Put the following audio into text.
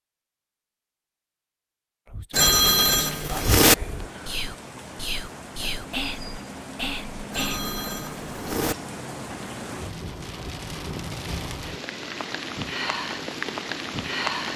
(no speech)